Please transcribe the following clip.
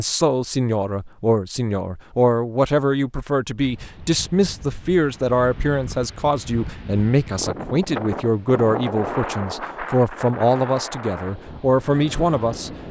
So, signora, or signor, or whatever you prefer to be, dismiss the fears that our appearance has caused you, and make us acquainted with your good or evil fortunes, for from all of us together, or from each one of us,